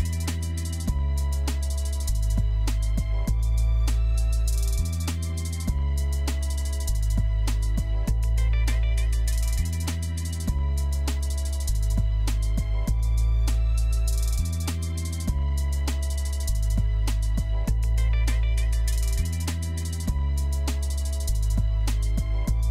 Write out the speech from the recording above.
(no speech)